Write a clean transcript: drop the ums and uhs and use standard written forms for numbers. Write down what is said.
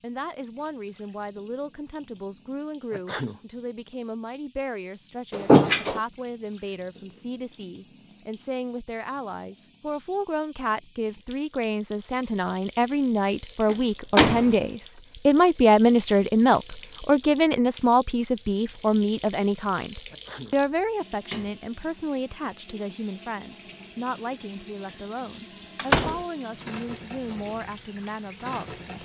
And that is one reason why the little Contemptibles grew and grew until they became a mighty barrier stretching across the pathway of the invader from sea to sea, and saying with their allies: "For a full grown cat give 3 grains of santonine every night for a week or 10 days. It might be administered in milk, or given in a small piece of beef or meat of any kind." They are very affectionate and personally attached to their human friends, not liking to be left alone, and following us from room to room more after the manner of dogs.